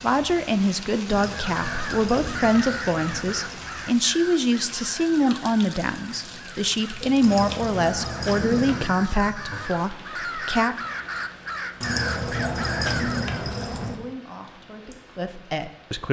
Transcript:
Roger and his good dog Cap were both friends of Florence's, and she was used to seeing them on the downs, the sheep in a more or less orderly, compact flock, Cap going off toward the cliff edge.